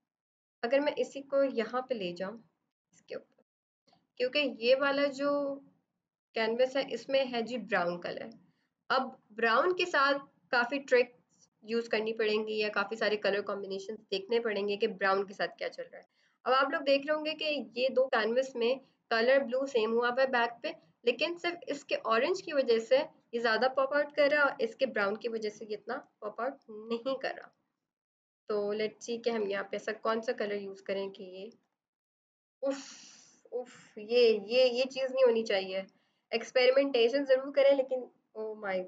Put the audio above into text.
अगर मैं इसी को यहाँ पे ले जाऊं इसके ऊपर, क्योंकि ये वाला जो कैनवस है इसमें है जी ब्राउन कलर। अब ब्राउन के साथ काफ़ी ट्रिक्स यूज़ करनी पड़ेंगी या काफ़ी सारे कलर कॉम्बिनेशन देखने पड़ेंगे कि ब्राउन के साथ क्या चल रहा है। अब आप लोग देख रहे होंगे कि ये दो कैनवस में कलर ब्लू सेम हुआ हुआ है बैक पे, लेकिन सिर्फ इसके ऑरेंज की वजह से ये ज़्यादा पॉप आउट कर रहा है और इसके ब्राउन की वजह से ये इतना पॉप आउट नहीं कर रहा। तो लेट्स सी कि हम यहाँ पे ऐसा कौन सा कलर यूज़ करें कि ये उफ ये चीज़ नहीं होनी चाहिए। एक्सपेरिमेंटेशन ज़रूर करें लेकिन ओ माय